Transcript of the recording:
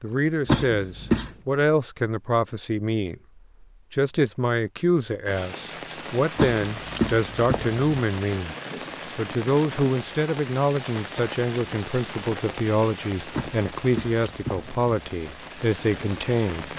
The reader says, what else can the prophecy mean? Just as my accuser asks, what then does Dr. Newman mean? But to those who, instead of acknowledging such Anglican principles of theology and ecclesiastical polity as they contain,